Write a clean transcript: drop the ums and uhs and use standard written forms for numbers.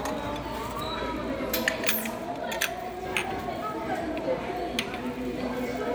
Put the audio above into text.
(no speech)